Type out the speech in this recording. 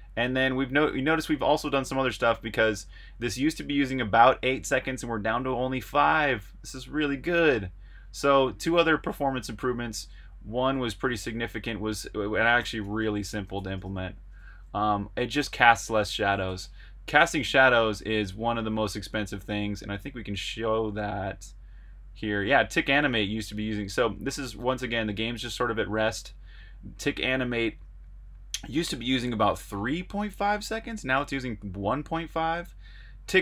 And then we noticed we've also done some other stuff, because this used to be using about 8 seconds and we're down to only 5. This is really good. So 2 other performance improvements. One was pretty significant, was actually really simple to implement. It just casts less shadows. Casting shadows is one of the most expensive things, and I think we can show that here. Yeah, Tick Animate used to be using, so this is, once again, the game's just sort of at rest. Tick Animate used to be using about 3.5 seconds, now it's using 1.5.